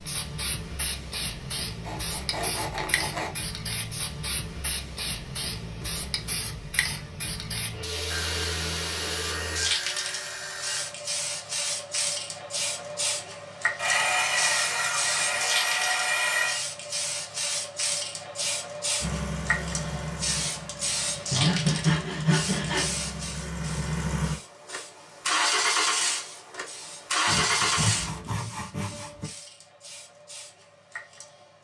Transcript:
(no speech)